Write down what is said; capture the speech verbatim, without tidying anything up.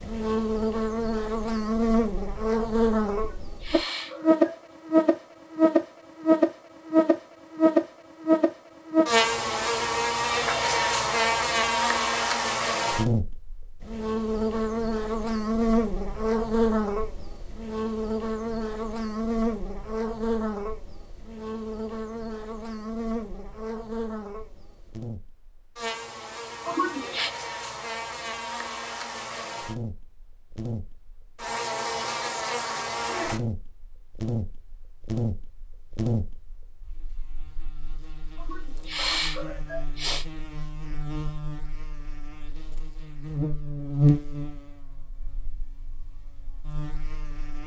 (no speech)